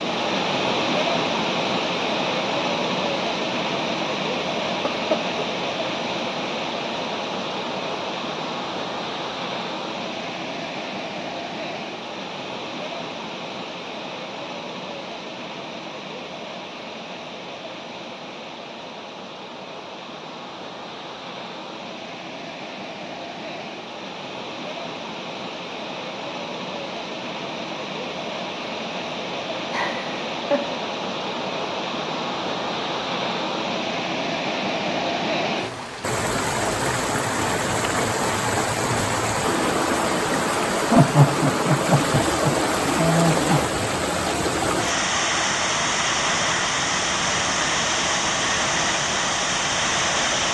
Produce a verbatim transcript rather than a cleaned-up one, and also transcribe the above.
(no speech)